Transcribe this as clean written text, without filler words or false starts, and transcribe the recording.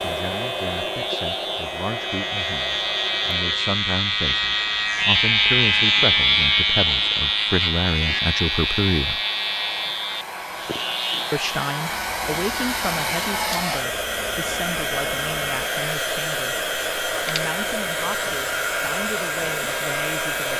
A giant in a thick set with large feet and hands, and with sun-browned faces, often curiously freckled like the petals of Fritillaria atropurpurea. Berstein, awaking from a heavy slumber, descended like a maniac from his chamber, and mounting in hoppers, bounded away into the mazes of the